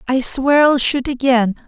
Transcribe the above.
I swear I'll shoot again.